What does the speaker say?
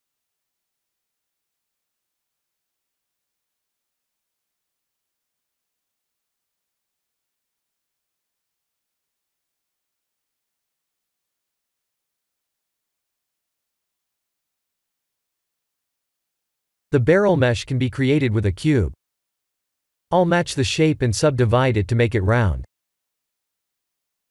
The barrel mesh can be created with a cube. I'll match the shape and subdivide it to make it round.